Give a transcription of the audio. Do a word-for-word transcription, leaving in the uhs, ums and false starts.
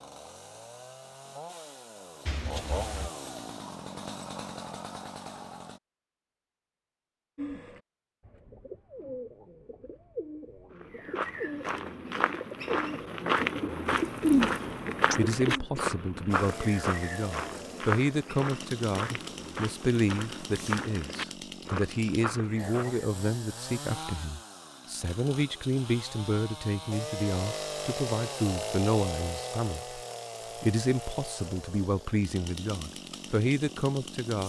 It is impossible to be well pleasing with God, for he that cometh to God must believe that he is, and that he is a rewarder of them that seek after him. Seven of each clean beast and bird are taken into the ark to provide food for Noah and his family. It is impossible to be well pleasing with God, for he that cometh to God